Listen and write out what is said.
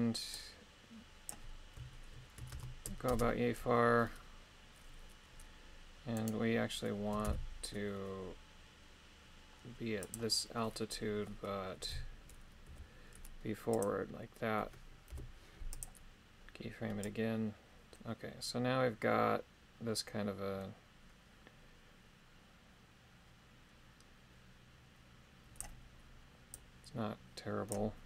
and go about yay far, and we actually want to be at this altitude, but be forward like that. Keyframe it again. Okay, so now we've got this kind of a it's not terrible.